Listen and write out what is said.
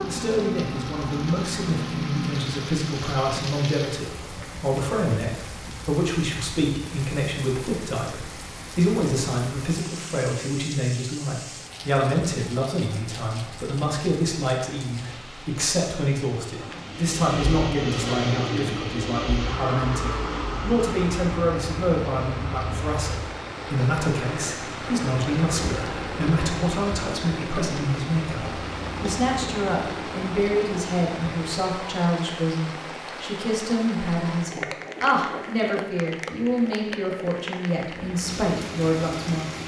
Sturdy neck is one of the most significant indicators of physical prowess and longevity, while the frail neck, of which we shall speak in connection with the fifth type, is always a sign of a physical frailty which is dangerous life. The Alimentive loves an easy time, but the Muscular dislikes ease, except when exhausted. This type is not given to sliding out of difficulties like the Alimentive, nor to being temporarily submerged by like the Thoracic. In the latter case, he is largely muscular, no matter what other types may be present in his makeup. He snatched her up and buried his head in her soft, childish bosom. She kissed him and patted his head. Ah, never fear, you will make your fortune yet, in spite of Lord Luxmore.